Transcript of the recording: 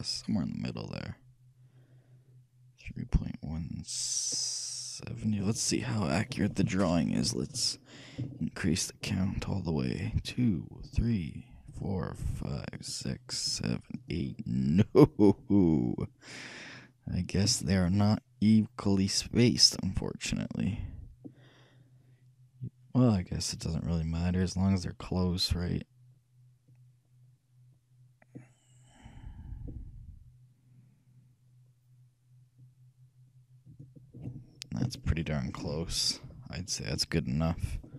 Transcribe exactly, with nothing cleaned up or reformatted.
somewhere in the middle there. three point one seven zero. Let's see how accurate the drawing is. Let's increase the count all the way. Two, three, four, five, six, seven, eight. No. I guess they're not equally spaced, unfortunately. Well, I guess it doesn't really matter as long as they're close, right? That's pretty darn close. I'd say that's good enough.